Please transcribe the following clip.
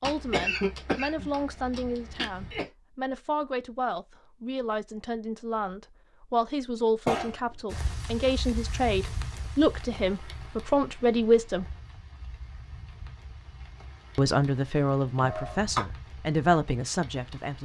Older men of long standing in the town, men of far greater wealth, realised and turned into land, while his was all floating capital, engaged in his trade, looked to him for prompt, ready wisdom. Was under the ferule of my professor, and developing a subject of